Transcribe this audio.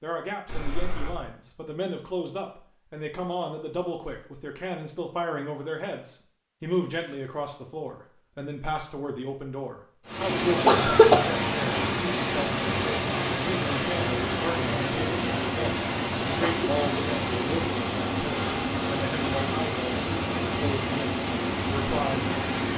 There are gaps in the Yankee lines, but the men have closed up, and they come on at the double quick with their cannon still firing over their heads." He moved gently across the floor, and then passed toward the open door. How good it was to have fresh air and easy felt in his face. He knew Canada was burning on the table next to him. The great balls of it were motionless and still, and the heavy white eyeballs closed in. The reply